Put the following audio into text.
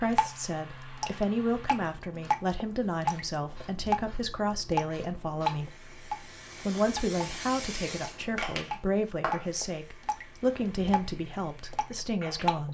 Christ said, "If any will come after me, let him deny himself, and take up his cross daily, and follow me." When once we learn how to take it up cheerfully, bravely, for his sake, looking to him to be helped, the sting is gone.